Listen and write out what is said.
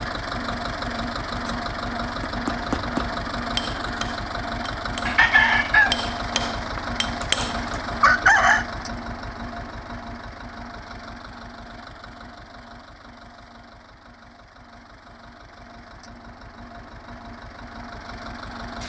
(no speech)